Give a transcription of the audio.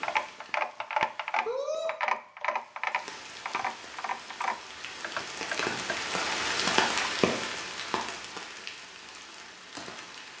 (no speech)